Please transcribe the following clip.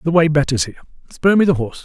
The way better's here. Spare me the horse.